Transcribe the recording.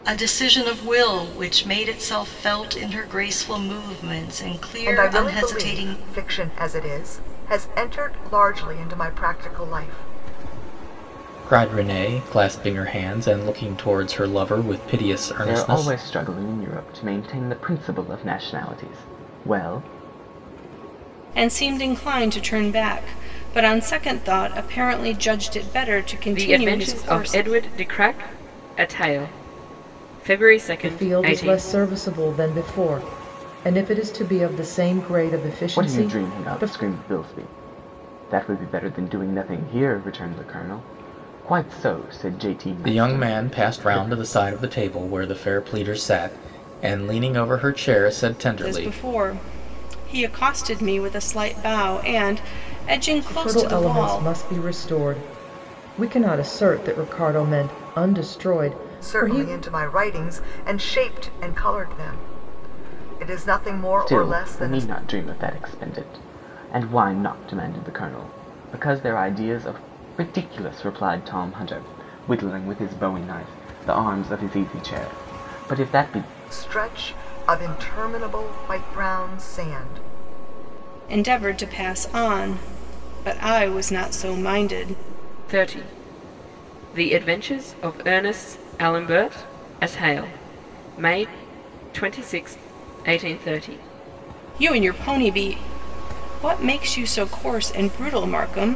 a decision of will which made itself felt in her graceful movements and clear, unhesitating. And I really believe fiction as it is has entered largely into my practical life, cried Renee, clasping her hands and looking towards her lover with piteous earnestness. They're always struggling in Europe to maintain the principle of nationalities. Well? And seemed inclined to turn back, but on second thought apparently judged it better to continue his course. The Adventures of Edward de Crac, a Tale. February 2nd, The field is less serviceable than before, and if it is to be of the same grade of efficiency... What are you dreaming of, screamed Bilsby. That would be better than doing nothing here, returned the Colonel. Quite so, said J.T. The young man passed round to the side of the table where the fair pleader sat, and leaning over her chair, said tenderly, as before. He accosted me with a slight bow, and, edging close to the wall... elements must be restored. We cannot assert that Ricardo meant undestroyed, certainly into my writings, and shaped and colored them. It is nothing more or less than... Still, we need not dream of that expended. And why not, demanded the Colonel. Because their ideas of... Ridiculous, replied Tom Hunter, whittling with his bowie knife the arms of his easy chair. But if that be... Stretch of interminable white-brown sand. Endeavored to pass on, but I was not so minded. 30. The Adventures of Ernest Allenbert as Hale, May 26, 1830. You and your pony be... What makes you so coarse and brutal, Markham?